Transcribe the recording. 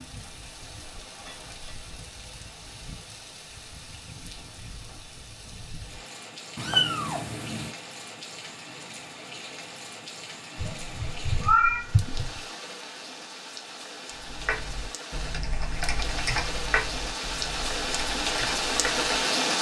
(no speech)